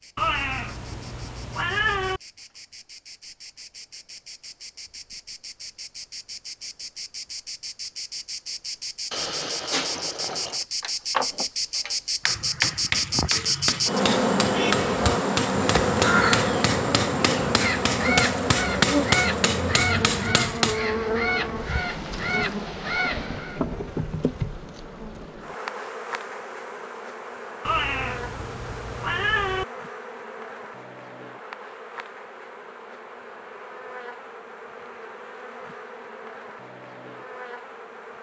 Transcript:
(no speech)